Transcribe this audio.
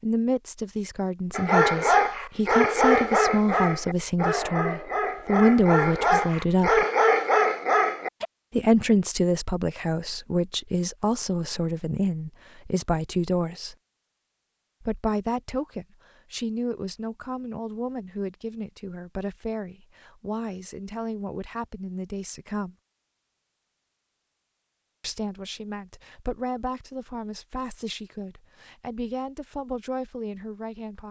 In the midst of these gardens and hedges he caught sight of a small house of a single story, the window of which was lighted up. The entrance to this public house, which is also a sort of an inn, is by 2 doors. But by that token she knew it was no common old woman who had given it to her, but a fairy, wise in telling what would happen in the days to come. Understand what she meant, but ran back to the farm as fast as she could, and began to fumble joyfully in her right-hand pocket.